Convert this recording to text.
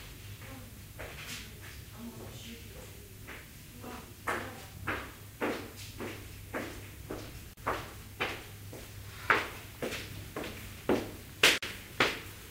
(no speech)